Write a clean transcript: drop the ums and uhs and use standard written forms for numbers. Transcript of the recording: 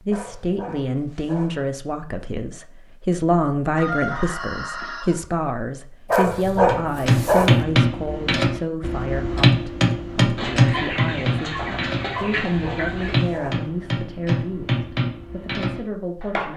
This stately and dangerous walk of his long, vibrant whiskers, his scars, his yellow eyes, so ice-cold, so fire-hot, gave him the deadly air of a mousquetaire youth, with a considerable portion